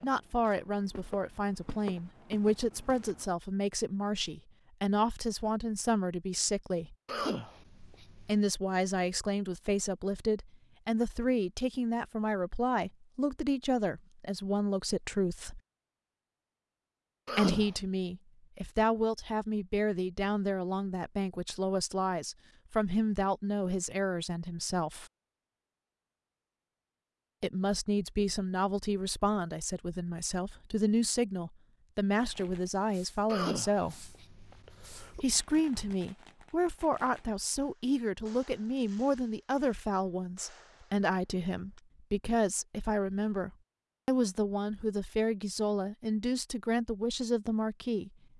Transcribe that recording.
Not far it runs before it finds a plain, in which it spreads itself and makes it marshy, and oft is wont in summer to be sickly. In this wise I exclaimed with face uplifted, and the three, taking that for my reply, looked at each other, as one looks at truth. And he to me, If thou wilt have me bear thee down there along that bank which lowest lies, from him thou'lt know his errors and himself. It must needs be some novelty respond, I said within myself, to the new signal. The master with his eye is following so. He screamed to me, Wherefore art thou so eager to look at me more than the other foul ones? And I to him, Because, if I remember, I was the one who the fair Gisola induced to grant the wishes of the Marquis,